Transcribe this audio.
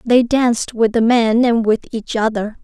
They danced with the men and with each other.